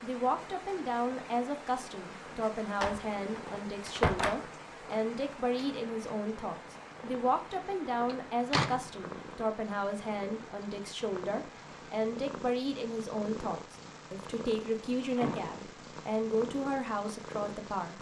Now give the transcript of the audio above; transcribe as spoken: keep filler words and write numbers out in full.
They walked up and down as of custom, Torpenhow's hand on Dick's shoulder, and Dick buried in his own thoughts. They walked up and down as of custom, Torpenhow's hand on Dick's shoulder, and Dick buried in his own thoughts, to take refuge in a cab and go to her house across the park.